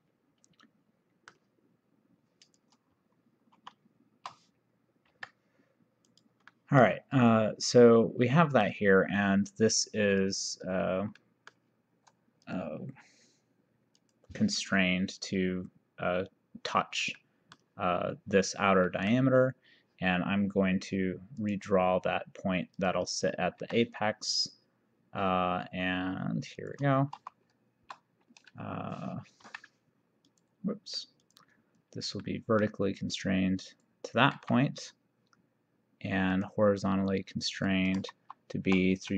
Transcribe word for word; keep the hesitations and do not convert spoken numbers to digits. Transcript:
All right, uh, so we have that here, and this is uh, uh, constrained to uh, touch uh, this outer diameter, and I'm going to redraw that point that'll sit at the apex, uh, and here we go. Uh, whoops. This will be vertically constrained to that point, and horizontally constrained to be three